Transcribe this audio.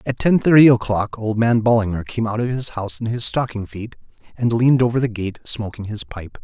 At 10:30 o'clock, Old Man Ballinger came out of his house in his stocking feet and leaned over the gate, smoking his pipe.